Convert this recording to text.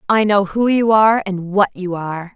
I know who you are and what you are.